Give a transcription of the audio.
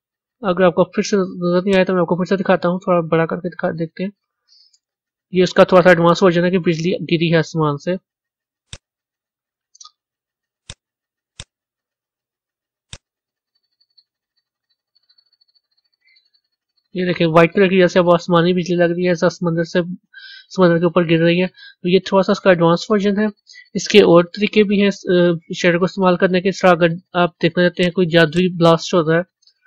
अगर आपको फिर से नजर नहीं आया तो मैं आपको फिर से दिखाता हूँ, थोड़ा बड़ा करके देखते हैं। ये इसका थोड़ा सा एडवांस वर्जन है कि बिजली गिरी है आसमान से। ये देखिए व्हाइट कलर की जैसे अब आसमानी बिजली लग रही है, ऐसा समंदर के ऊपर गिर रही है। तो ये थोड़ा सा इसका एडवांस वर्जन है। इसके और तरीके भी हैं शेडो को इस्तेमाल करने के। अगर आप देखना चाहते हैं कोई जादुई ब्लास्ट होता है